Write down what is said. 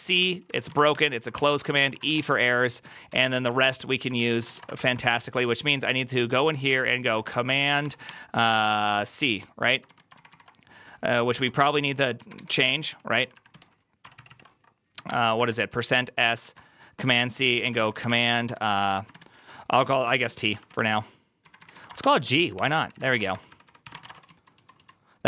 C, it's broken. It's a close command. E for errors. And then the rest we can use fantastically, which means I need to go in here and go command C, right? Which we probably need to change, right? What is it? %S, command C, and go command, I'll call it, I guess, T for now. Let's call it G. Why not? There we go.